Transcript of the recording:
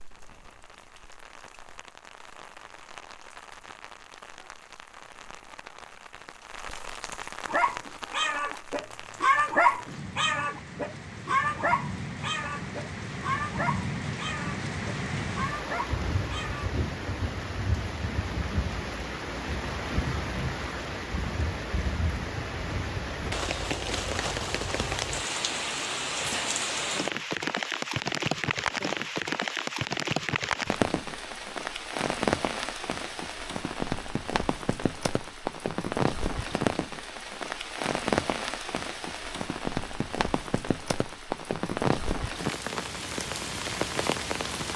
(no speech)